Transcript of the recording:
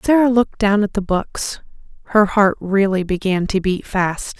Sarah looked down at the books. Her heart really began to beat fast.